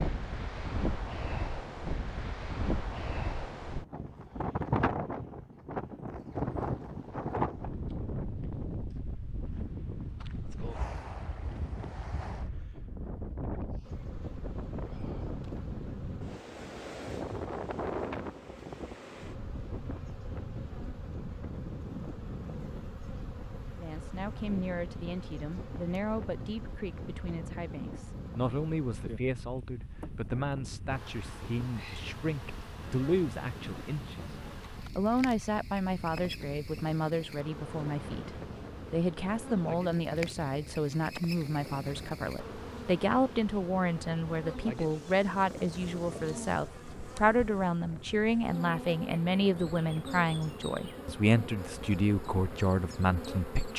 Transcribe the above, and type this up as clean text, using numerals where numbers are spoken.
Now came nearer to the Antietam, the narrow but deep creek between its high banks. Not only was the face altered, but the man's stature seemed to shrink, to lose actual inches. Alone I sat by my father's grave with my mother's ready before my feet. They had cast the mold on the other side so as not to move my father's coverlet. They galloped into Warrenton where the people, red hot as usual for the South, crowded around them, cheering and laughing, and many of the women crying with joy. As we entered the studio courtyard of Manton Pictures